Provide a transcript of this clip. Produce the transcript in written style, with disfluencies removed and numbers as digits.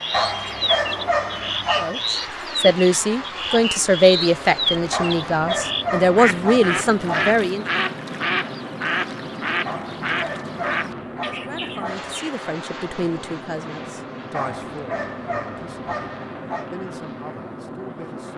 said Lucy, going to survey the effect in the chimney glass, and there was really something very gratifying to see the friendship between the two cousins.